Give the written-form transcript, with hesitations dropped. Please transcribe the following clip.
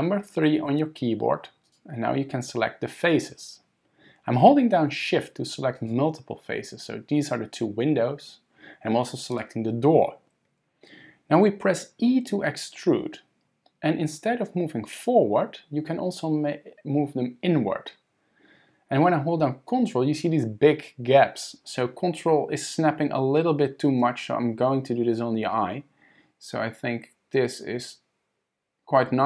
number 3 on your keyboard, and now you can select the faces. I'm holding down Shift to select multiple faces, so these are the 2 windows. I'm also selecting the door. Now we press E to extrude, and instead of moving forward, you can also move them inward. And when I hold down Ctrl, you see these big gaps. So Ctrl is snapping a little bit too much, so I'm going to do this on the eye. So I think this is quite nice.